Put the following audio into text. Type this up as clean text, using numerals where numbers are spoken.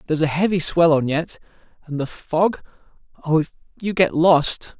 There's a heavy swell on yet, and the fog? Oh, if you get lost,